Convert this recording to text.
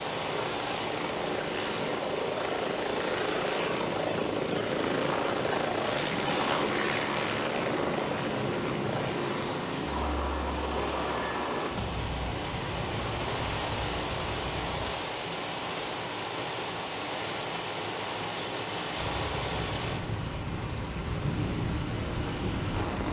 (no speech)